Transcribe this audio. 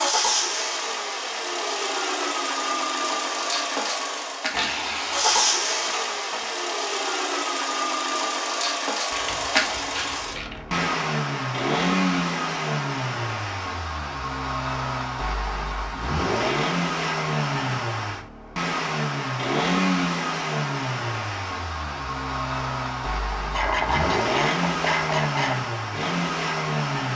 (no speech)